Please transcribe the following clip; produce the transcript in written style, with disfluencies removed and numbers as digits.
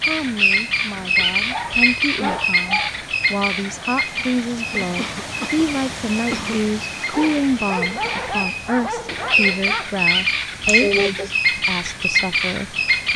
Calm me, my God, and keep me calm, while these hot breezes blow. Be like the night dew's cooling balm upon earth's fevered brow. Ache? Asked the sufferer.